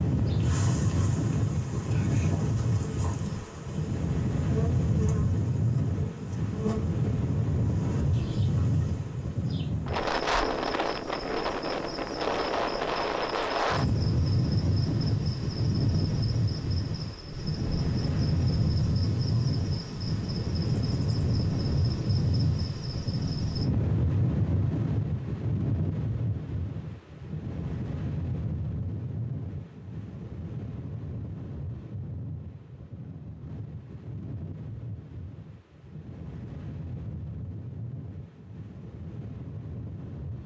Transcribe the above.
(no speech)